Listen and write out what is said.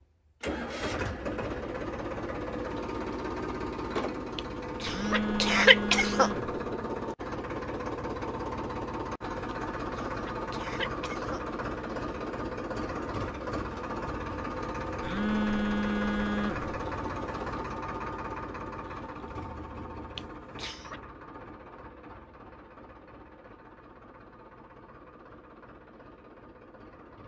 (no speech)